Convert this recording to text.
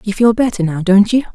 You feel better now, don't you?